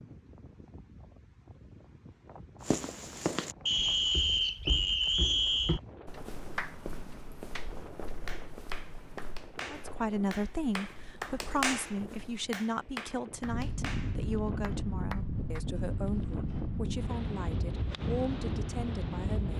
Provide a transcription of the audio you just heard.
That's quite another thing. But promise me, if you should not be killed tonight, that you will go tomorrow. To her own room, which she found lighted, warmed and attended by her maid.